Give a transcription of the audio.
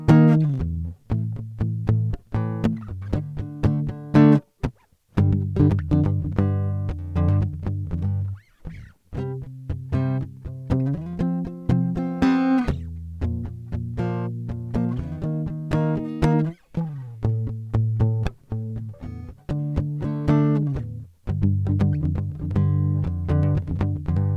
(no speech)